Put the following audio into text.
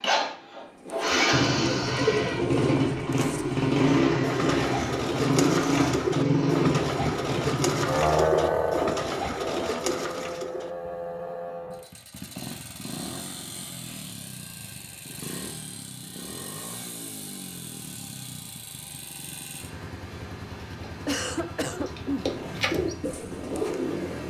(no speech)